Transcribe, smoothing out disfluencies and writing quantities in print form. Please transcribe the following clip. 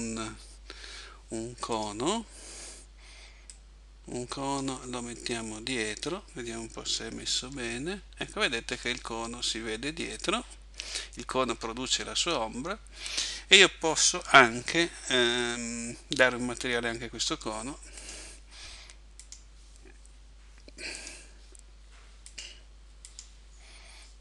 un cono, lo mettiamo dietro, vediamo un po' se è messo bene. Ecco, vedete che il cono si vede dietro, il cono produce la sua ombra, e io posso anche dare un materiale anche a questo cono,